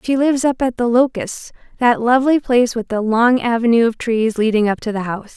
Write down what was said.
She lives up at the Locusts, that lovely place with the long avenue of trees leading up to the house.